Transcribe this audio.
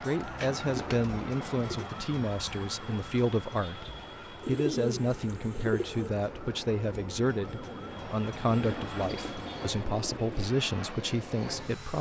Great as has been the influence of the tea masters in the field of art, it is as nothing compared to that which they have exerted on the conduct of life, those impossible positions which he thinks it